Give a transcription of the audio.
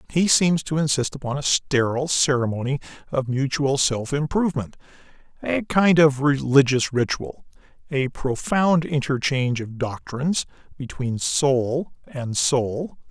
He seems to insist upon a sterile ceremony of mutual self-improvement, a kind of religious ritual, a profound interchange of doctrines between soul and soul,